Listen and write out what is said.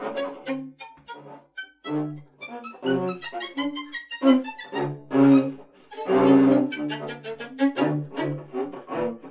(no speech)